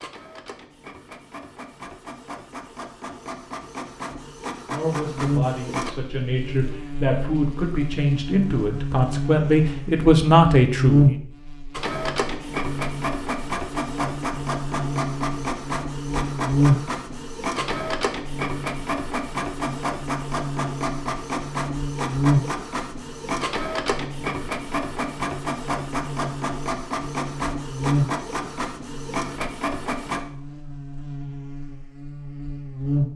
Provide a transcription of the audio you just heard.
Nor was the body of such a nature that food could be changed into it. Consequently, it was not a true meat.